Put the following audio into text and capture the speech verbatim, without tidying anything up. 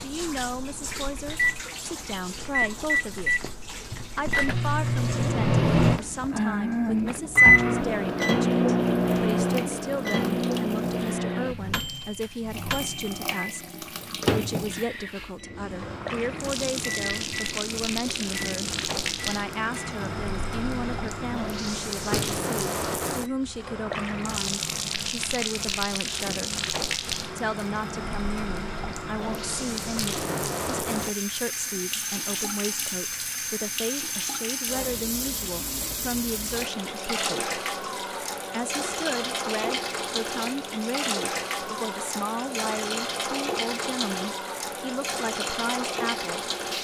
Do you know, Missus Poyser? Sit down, pray, both of you. I've been far from contented for some time with Missus Sutton's dairy management, but he stood still then and looked at Mister Irwin as if he had a question to ask, which it was yet difficult to utter. Three or four days ago, before you were mentioned to her, when I asked her if there was anyone of her family whom she would like to see, to whom she could open her mind, she said with a violent shudder, "Tell them not to come near me. I won't see any of them." He entered in shirt sleeves and open waistcoat, with a face a shade redder than usual from the exertion of kissing. As he stood, red, rotund, and radiant, before the small, wiry, cool old gentleman, he looked like a prized apple,